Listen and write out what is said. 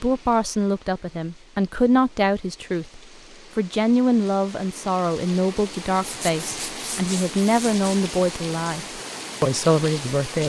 Poor parson looked up at him, and could not doubt his truth, for genuine love and sorrow ennobled the dark face, and he had never known the boy to lie. I celebrated the birthday